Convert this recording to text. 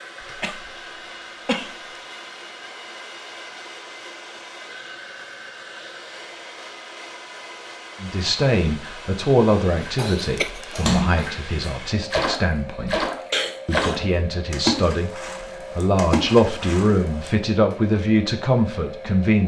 Disdain at all other activity from the height of his artistic standpoint, that he entered his study, a large lofty room fitted up with a view to comfort, convenience,